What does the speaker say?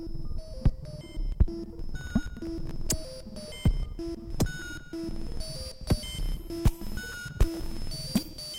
(no speech)